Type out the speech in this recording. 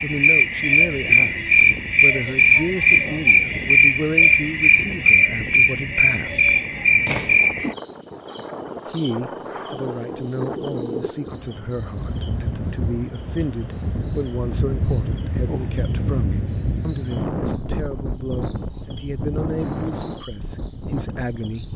In the note, she merely asked whether her dear Cecilia would be willing to receive her after what had passed. He had a right to know all the secrets of her heart, and to be offended when one so important had been kept from him. It had come to him as a terrible blow, and he had been unable to suppress his agony.